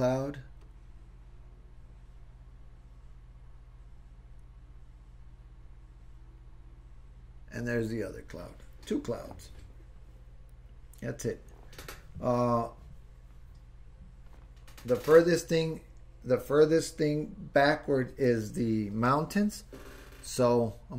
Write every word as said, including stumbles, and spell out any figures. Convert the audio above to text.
cloud. And there's the other cloud. Two clouds. That's it. Uh, the furthest thing, the furthest thing backward is the mountains. So I'm